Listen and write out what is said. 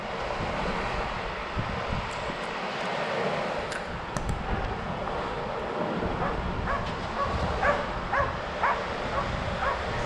(no speech)